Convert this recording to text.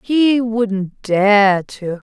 He wouldn't dare to.